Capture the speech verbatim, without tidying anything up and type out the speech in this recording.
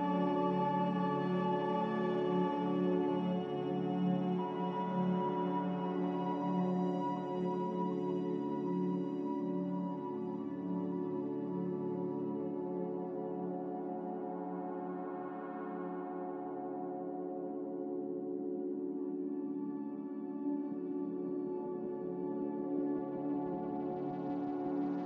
(no speech)